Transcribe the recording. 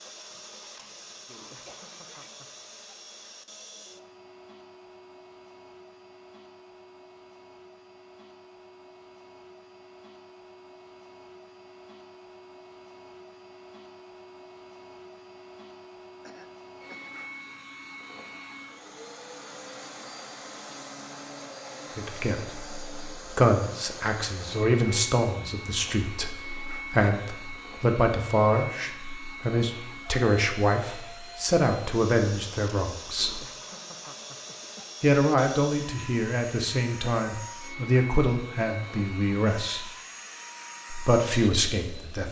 It began. Guns, axes, or even stones of the street, and, led by Defarge and his Tiggerish wife, set out to avenge their wrongs. He had arrived only to hear at the same time of the acquittal and the rearrest. But few escaped the death